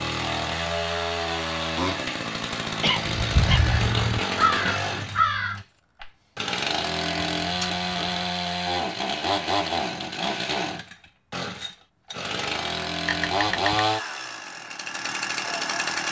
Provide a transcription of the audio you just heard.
(no speech)